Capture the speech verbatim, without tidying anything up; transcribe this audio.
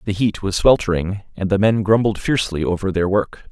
The heat was sweltering, and the men grumbled fiercely over their work.